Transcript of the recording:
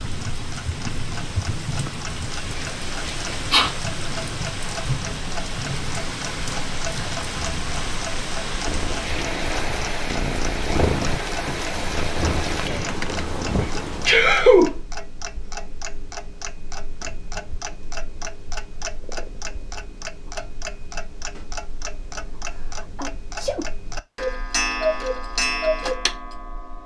(no speech)